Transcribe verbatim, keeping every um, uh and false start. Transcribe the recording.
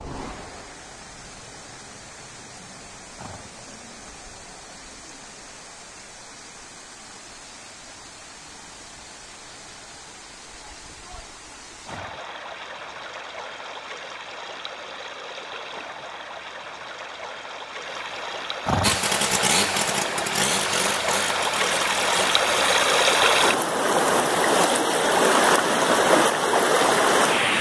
(no speech)